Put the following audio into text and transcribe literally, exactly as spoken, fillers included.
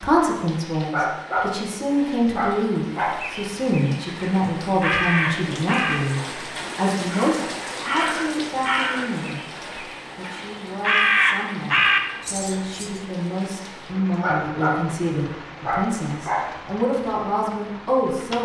Consequence was that she soon came to believe, so soon she could not recall the time when she did not believe, as the most absolute fact of the that she was someone, that is, she was the most immorally conceived princess, and would have thought Rosamund oh so